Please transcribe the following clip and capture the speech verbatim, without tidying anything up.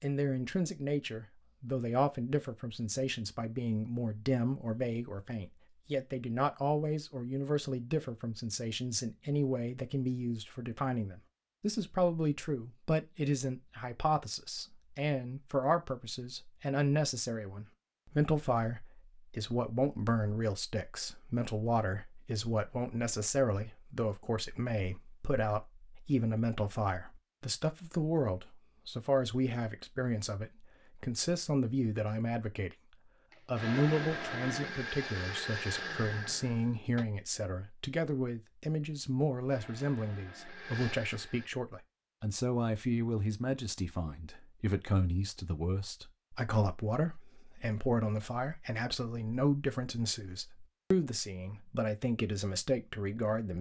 In their intrinsic nature, though they often differ from sensations by being more dim or vague or faint, yet they do not always or universally differ from sensations in any way that can be used for defining them. This is probably true, but it is an hypothesis, and, for our purposes, an unnecessary one. Mental fire is what won't burn real sticks. Mental water is what won't necessarily, though of course it may, put out even a mental fire. The stuff of the world, so far as we have experience of it, consists on the view that I am advocating, of innumerable transient particulars such as occurring, seeing, hearing, et cetera, together with images more or less resembling these, of which I shall speak shortly. And so I fear will His Majesty find, if it conies to the worst. I call up water, and pour it on the fire, and absolutely no difference ensues. Prove the seeing, but I think it is a mistake to regard the